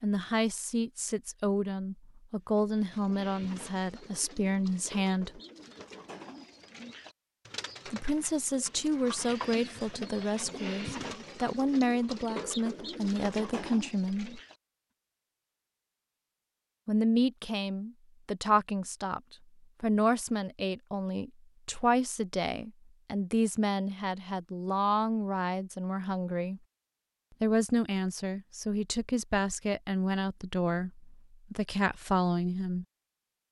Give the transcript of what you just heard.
In the high seat sits Odin, a golden helmet on his head, a spear in his hand. The princesses too were so grateful to the rescuers that one married the blacksmith and the other the countryman. When the meat came, the talking stopped, for Norsemen ate only twice a day, and these men had had long rides and were hungry. There was no answer, so he took his basket and went out the door, the cat following him.